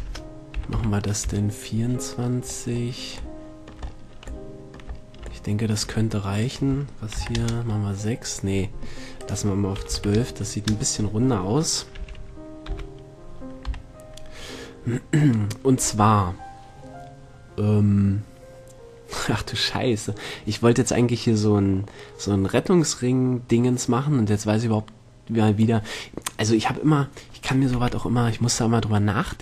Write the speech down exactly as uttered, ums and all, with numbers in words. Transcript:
Machen wir das denn vierundzwanzig? Ich denke, das könnte reichen. Was hier? Machen wir sechs? Nee, lassen wir mal auf zwölf. Das sieht ein bisschen runder aus. Und zwar... Ähm... Ach du Scheiße. Ich wollte jetzt eigentlich hier so ein, so ein Rettungsring-Dingens machen und jetzt weiß ich überhaupt wieder... Also ich habe immer... Ich kann mir sowas auch immer... Ich muss da immer drüber nachdenken.